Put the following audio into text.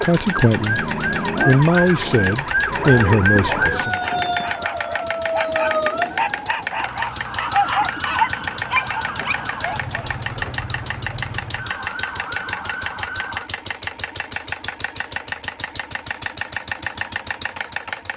Consequently, when Molly said, in her merciful sense,